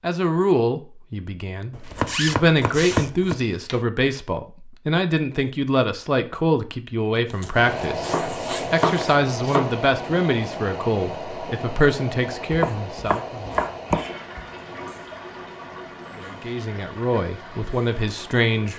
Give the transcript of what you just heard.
"As a rule," he began, "you've been a great enthusiast over baseball, and I didn't think you'd let a slight cold keep you away from practice. Exercise is one of the best remedies for a cold, if a person takes care of himself." Gazing at Roy with one of his strange,